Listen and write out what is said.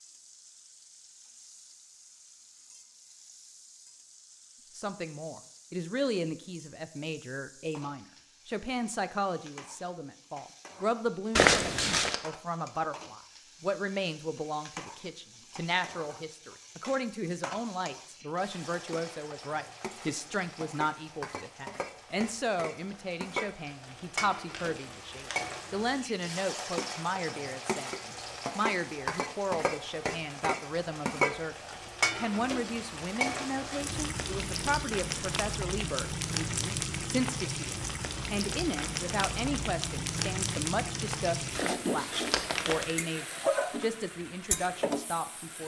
Something more. It is really in the keys of F major, A minor. Chopin's psychology was seldom at fault. Rub the bloom from a bee or from a butterfly. What remains will belong to the kitchen, to natural history. According to his own lights, the Russian virtuoso was right. His strength was not equal to the task. And so, imitating Chopin, he topsy-turvied the shape. Delenz in a note quotes Meyerbeer as saying, Meyerbeer, who quarreled with Chopin about the rhythm of the mazurka. Can one reduce women to notation? It was the property of Professor Lieberg, Synthesis, and in it, without any question, stands the much-discussed flash, or A major, just as the introduction stopped before